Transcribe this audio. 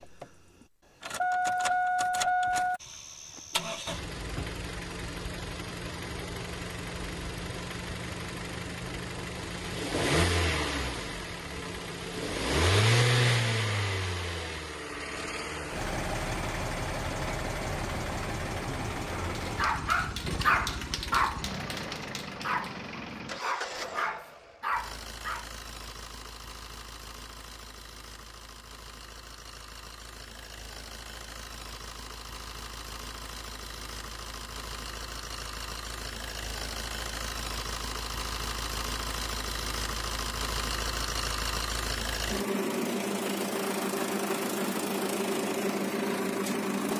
(no speech)